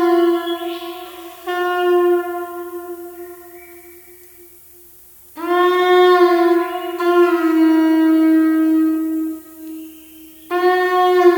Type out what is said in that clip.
(no speech)